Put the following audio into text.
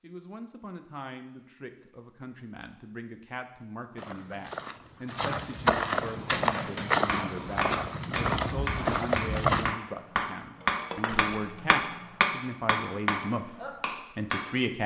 It was once upon a time the trick of a countryman to bring a cat to market in a bag, and substitute for the people in their bag that sold to the unwary when he brought the candle. And the word cat signifies a lady's muff, and to free a cat